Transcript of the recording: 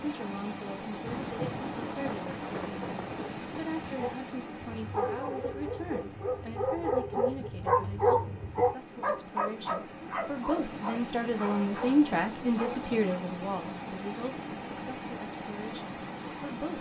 Mr. Longfellow concluded that it had deserted its companion, but after an absence of 24 hours it returned, and it hurriedly communicated the result of its successful exploration, for both then started along the same track and disappeared over the wall.